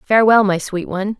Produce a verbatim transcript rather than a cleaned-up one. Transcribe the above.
Farewell, my sweet one.